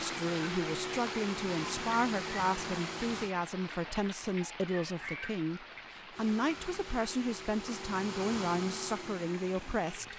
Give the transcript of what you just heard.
Drew, who was struggling to inspire her class with enthusiasm for Tennyson's Idylls of the King, and Knight was a person who spent his time going round succouring the oppressed.